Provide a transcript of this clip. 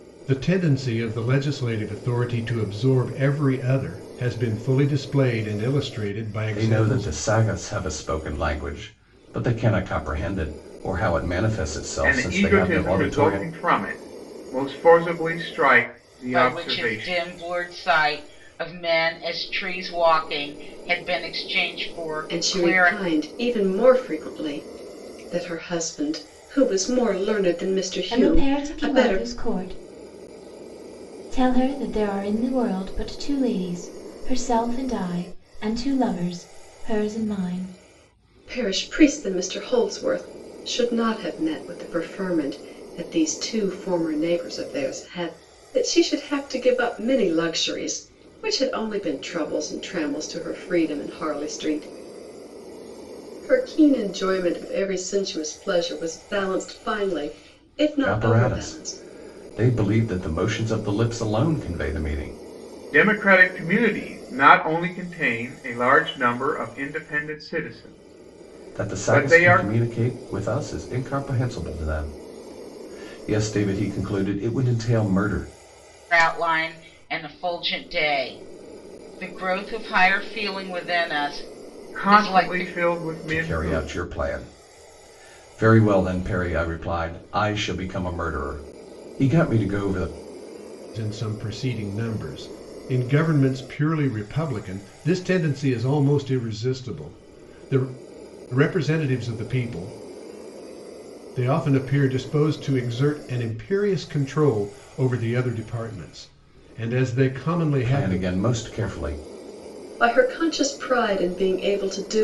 The tendency of the legislative authority to absorb every other has been fully displayed and illustrated by examples. We know that the Sagas have a spoken language, but they cannot comprehend it or how it manifests itself, and since they have no auditory. Resulting from it most forcibly strike the observation. By which his dim blurred sight of men as trees walking had been exchanged for and she repined even more frequently that her husband, who was more learned than Mr. Hume, a better court. Tell her that there are in the world but 2 ladies, herself and I, and 2 lovers, hers and mine. Parish priest than Mr. Holdsworth should not have met with the preferment that these 2 former neighbors of theirs had, that she should have to give up many luxuries, which had only been troubles and trammels to her freedom in Harley Street. Her keen enjoyment of every sensuous pleasure was balanced finely, if not overbalanced. They believe that the motions of the lips alone convey the meaning. Democratic communities not only contain a large number of independent citizens, that the Sagas can communicate with us is incomprehensible to them. Yes, David, he concluded, it would entail murder. Outline and effulgent day. The growth of higher feeling within us constantly filled with men to carry out your plan. Very well then, Perry, I replied. I shall become a murderer. He got me to go over the... in some preceding numbers. In governments purely republican, this tendency is almost irresistible. The representatives of the people, they often appear disposed to exert an imperious control over the other departments, and as they commonly have... And again, most carefully. By her conscious pride in being able to do